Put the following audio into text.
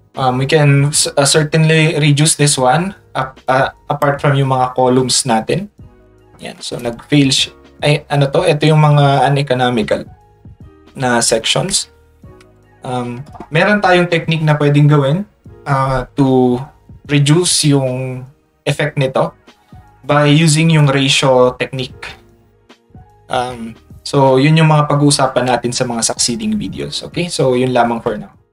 We can certainly reduce this one apart from yung mga columns natin. Yan. So, nag-fail siya. Ay, ano to? Ito yung mga uneconomical na sections. Meron tayong technique na pwedeng gawin to reduce yung effect nito by using yung ratio technique. So, yun yung mga pag-uusapan natin sa mga succeeding videos. Okay? So, yun lamang for now.